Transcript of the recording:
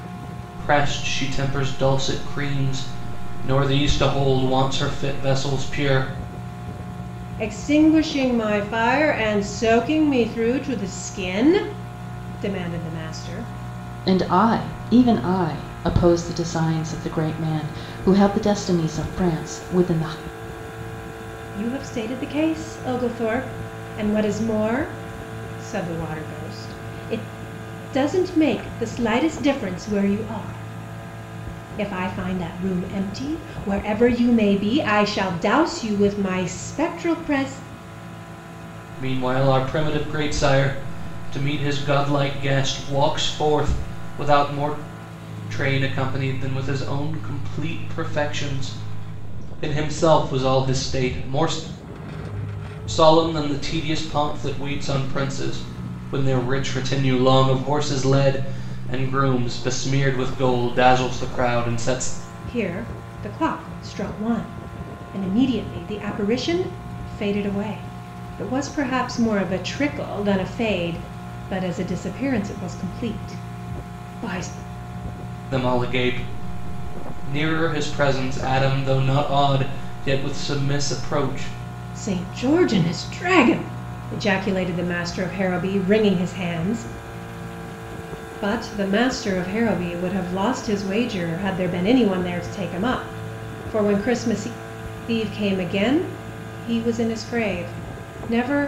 Pressed she tempers dulcet creams, nor these to hold wants her fit vessels pure. Extinguishing my fire and soaking me through to the skin? Demanded the master. And I, even I, oppose the designs of the great man who held the destinies of France within the... You have stated the case, Oglethorpe, and what is more, said the water ghost, it doesn't make the slightest difference where you are. If I find that room empty, wherever you may be, I shall douse you with my spectral Meanwhile, our primitive great sire, to meet his godlike guest, walks forth without more train accompanied than with his own complete perfections. In himself was all his state, more solemn than the tedious pomp that waits on princes, when their rich retinue long of horses led, and grooms besmeared with gold dazzles the crowd and sets... Here the clock struck 1, and immediately the apparition faded away. It was perhaps more of a trickle than a fade, but as a disappearance it was complete. By them all agape. Nearer his presence, Adam, though not awed, yet with submiss approach. St. George and his dragon! Ejaculated the master of Harrowby, wringing his hands. But the master of Harrowby would have lost his wager had there been anyone there to take him up, for when Christmas Eve came again, he was in his grave, never